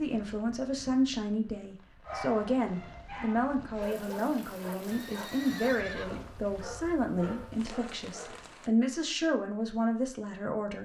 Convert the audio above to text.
the influence of a sunshiny day. So again, the melancholy of a melancholy woman is invariably, though silently, infectious, and Mrs. Sherwin was one of this latter order.